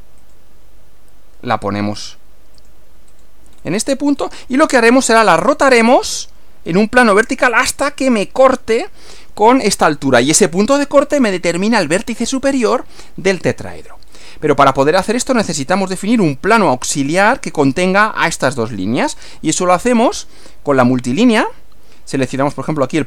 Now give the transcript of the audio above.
La ponemos en este punto y lo que haremos será la rotaremos en un plano vertical hasta que me corte con esta altura, y ese punto de corte me determina el vértice superior del tetraedro. Pero para poder hacer esto necesitamos definir un plano auxiliar que contenga a estas dos líneas, y eso lo hacemos con la multilínea. Seleccionamos, por ejemplo, aquí el